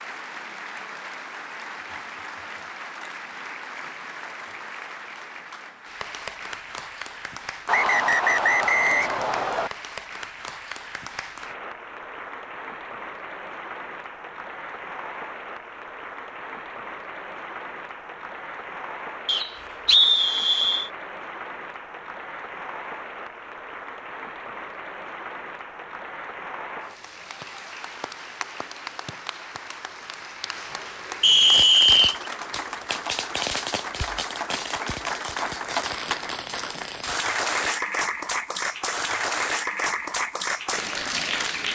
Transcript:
(no speech)